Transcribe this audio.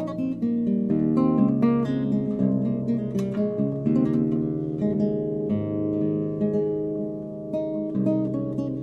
(no speech)